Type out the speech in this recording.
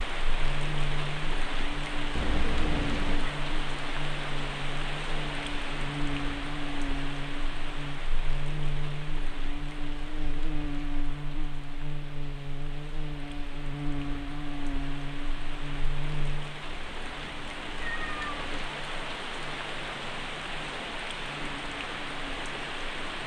(no speech)